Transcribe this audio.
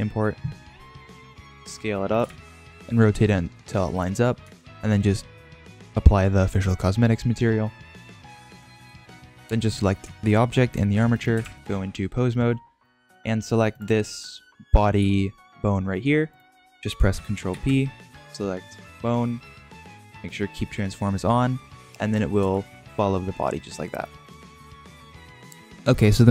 import, scale it up, and rotate it until it lines up, and then just apply the official cosmetics material. Then just select the object and the armature, go into pose mode, and select this body bone right here. Just press Ctrl P, select bone, make sure keep transform is on, and then it will follow the body just like that. Okay, so